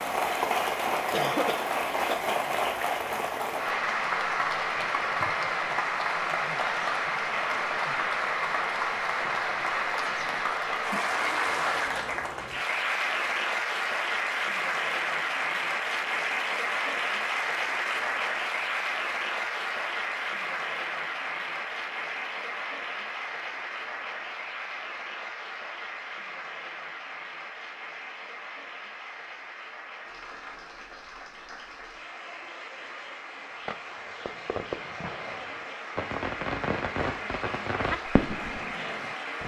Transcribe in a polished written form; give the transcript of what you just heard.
(no speech)